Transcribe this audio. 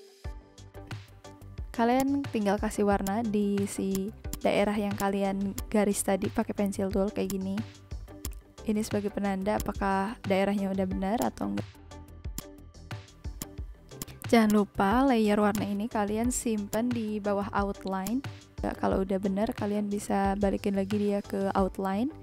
Kalian tinggal kasih warna di si daerah yang kalian garis tadi pakai pensil tool kayak gini. Ini sebagai penanda apakah daerahnya udah benar atau enggak. Jangan lupa layer warna ini kalian simpan di bawah outline. Kalau udah benar kalian bisa balikin lagi dia ke outline.